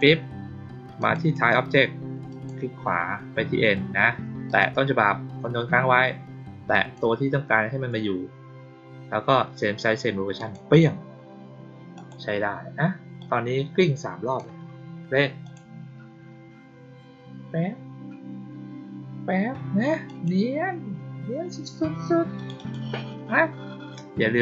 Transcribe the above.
5มาที่ท้าย Object คลิกขวาไปที่ End นะแตะต้นฉบับCtrlค้างไว้แตะตัวที่ต้องการให้มันมาอยู่แล้วก็ Same Size Same Location เปี้ยงใช้ได้นะตอนนี้กลิ้ง3 รอบเล่นแป๊บนะเนียนสุดๆนะอย่าลืม